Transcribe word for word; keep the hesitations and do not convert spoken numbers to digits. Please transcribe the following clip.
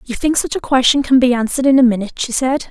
"You think such a question can be answered in a minute," she said.